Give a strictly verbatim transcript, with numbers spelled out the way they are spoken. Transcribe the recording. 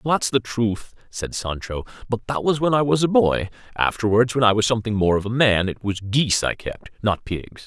"That's the truth," said Sancho, "but that was when I was a boy. Afterwards, when I was something more of a man, it was geese I kept, not pigs."